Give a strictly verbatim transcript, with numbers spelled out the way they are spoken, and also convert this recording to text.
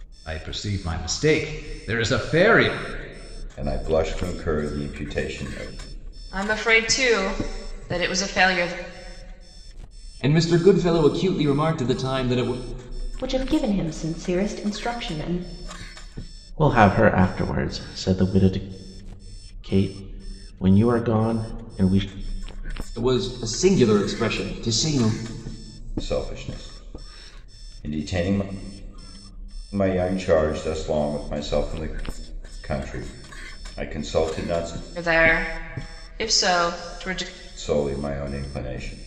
I perceive my mistake. There is a fairy. And I blush to incur the imputation of... I'm afraid, too, that it was a failure. And Mister Goodfellow acutely remarked at the time that it would... Which have given him sincerest instruction and... We'll have her afterwards, said the widow to Kate. When you are gone, and we... It was a singular expression, to see him. Selfishness. In detaining my, my young charge thus long with myself in the country, I consulted not... There. If so, 'twere solely my own inclination.